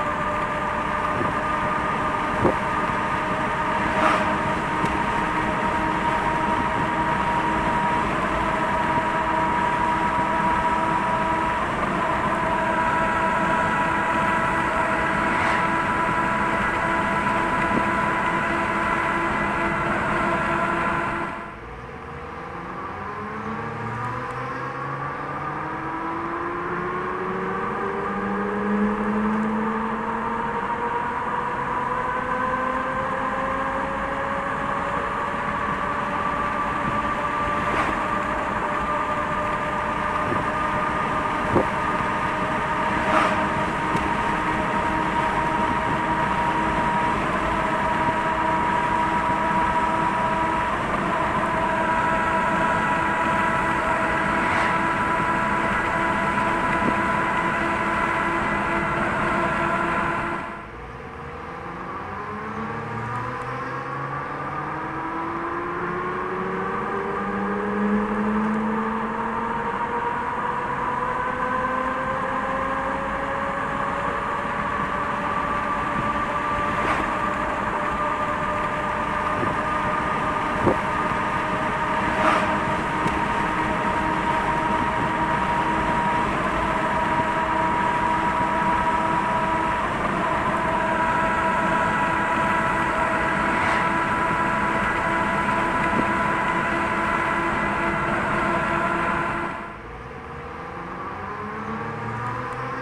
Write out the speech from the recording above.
(no speech)